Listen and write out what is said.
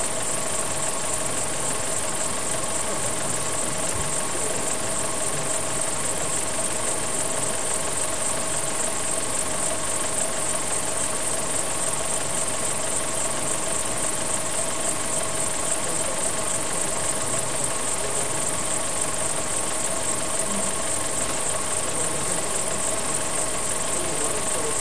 (no speech)